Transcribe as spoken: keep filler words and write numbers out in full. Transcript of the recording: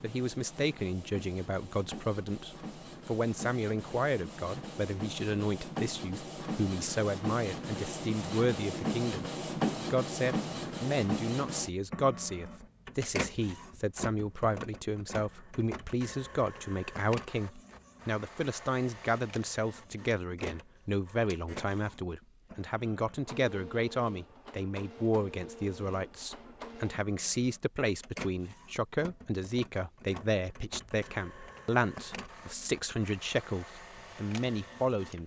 But he was mistaken in judging about God's providence. For when Samuel inquired of God whether he should anoint this youth, whom he so admired and esteemed worthy of the kingdom, God said, "Men do not see as God seeth." "This is he," said Samuel privately to himself, "whom it pleases God to make our king." Now the Philistines gathered themselves together again no very long time afterward, and having gotten together a great army, they made war against the Israelites. And having seized a place between Shochoh and Azekah, they there pitched their camp. Lance of six hundred shekels, and many followed him